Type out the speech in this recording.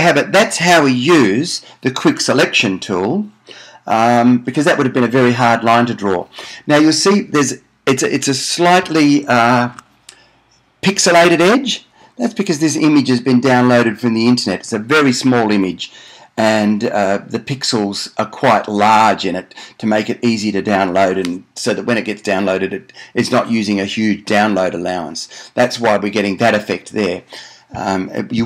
habit, that's how we use the quick selection tool, because that would have been a very hard line to draw. Now you'll see it's a slightly pixelated edge. That's because this image has been downloaded from the internet. It's a very small image, and the pixels are quite large in it to make it easy to download, and so that when it gets downloaded it's not using a huge download allowance. That's why we're getting that effect there. You